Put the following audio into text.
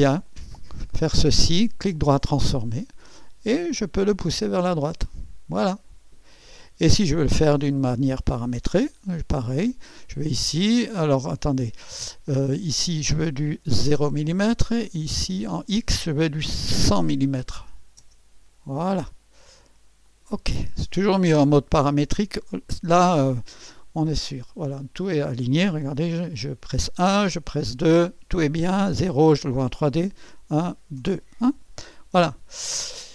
Bien, faire ceci, clic droit transformer, et je peux le pousser vers la droite. Voilà. Et si je veux le faire d'une manière paramétrée, pareil, je vais ici, alors attendez, ici je veux du 0 mm, ici en X je veux du 100 mm. Voilà. Ok, c'est toujours mieux en mode paramétrique, là on est sûr. Voilà, tout est aligné, regardez, je presse 1, je presse 2, tout est bien, 0 je le vois en 3D, 1, 2. Hein? Voilà.